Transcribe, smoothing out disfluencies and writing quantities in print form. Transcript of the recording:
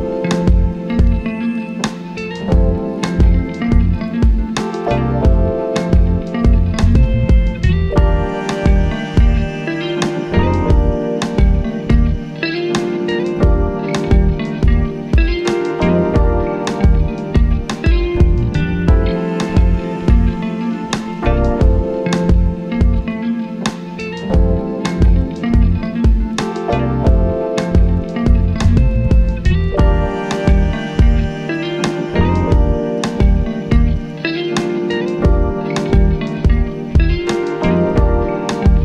(no speech)